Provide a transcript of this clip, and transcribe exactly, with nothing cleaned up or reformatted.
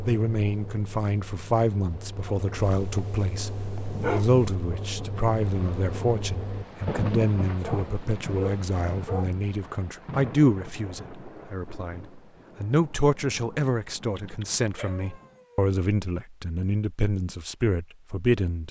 They remained confined for five months before the trial took place, the result of which deprived them of their fortune and condemned them to a perpetual exile from their native country. "I do refuse it," I replied, "and no torture shall ever extort a consent from me." "Powers of intellect and an independence of spirit forbid and